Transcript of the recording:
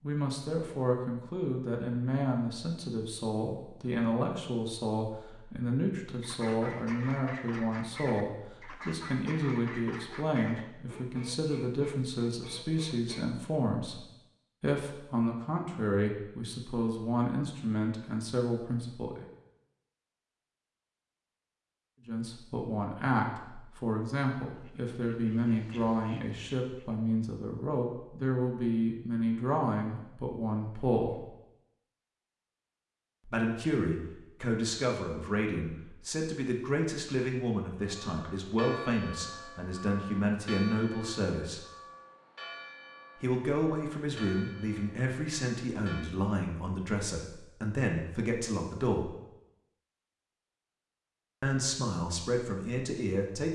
We must therefore conclude that in man the sensitive soul, the intellectual soul, and the nutritive soul are numerically one soul. This can easily be explained if we consider the differences of species and forms. If, on the contrary, we suppose one instrument and several principal agents but one act, for example, if there be many drawing a ship by means of a rope, there will be many drawing but one pull. Madame Curie, co-discoverer of radium, said to be the greatest living woman of this type, is world famous and has done humanity a noble service. He will go away from his room, leaving every cent he owned lying on the dresser, and then forget to lock the door. And smile spread from ear to ear, take